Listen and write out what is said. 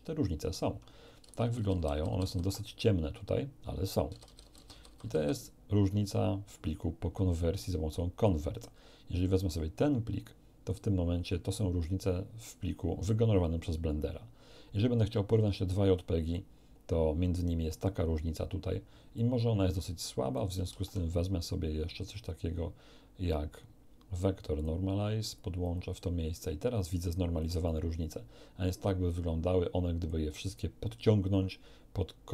Te różnice są. Tak wyglądają, one są dosyć ciemne tutaj, ale są. I to jest różnica w pliku po konwersji za pomocą convert. Jeżeli wezmę sobie ten plik, to w tym momencie to są różnice w pliku wygenerowanym przez Blendera. Jeżeli będę chciał porównać te dwa JPEGi, to między nimi jest taka różnica tutaj i może ona jest dosyć słaba, w związku z tym wezmę sobie jeszcze coś takiego jak Vector Normalize, podłączę w to miejsce i teraz widzę znormalizowane różnice, a więc tak by wyglądały one, gdyby je wszystkie podciągnąć pod